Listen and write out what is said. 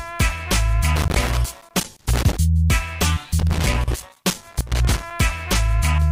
(no speech)